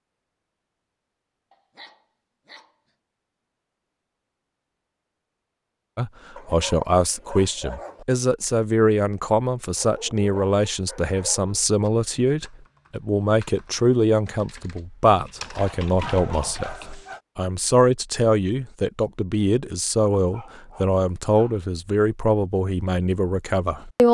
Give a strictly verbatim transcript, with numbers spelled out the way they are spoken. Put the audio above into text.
I shall ask the question. Is it so very uncommon for such near relations to have some similitude? It will make it truly uncomfortable, but I cannot help myself. I am sorry to tell you that Doctor Beard is so ill that I am told it is very probable he may never recover.